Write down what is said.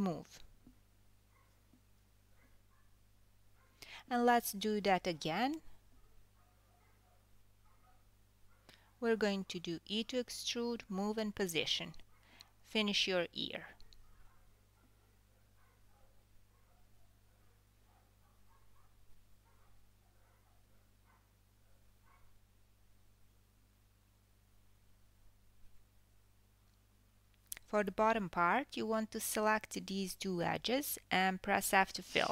move. And let's do that again. We're going to do E to extrude, move and position. Finish your ear. For the bottom part, you want to select these two edges and press F to fill.